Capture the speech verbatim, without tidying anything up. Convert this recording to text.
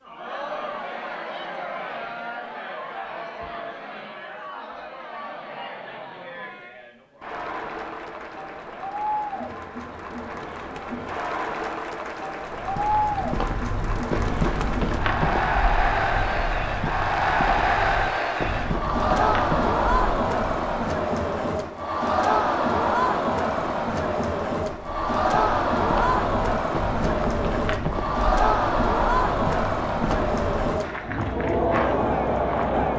(no speech)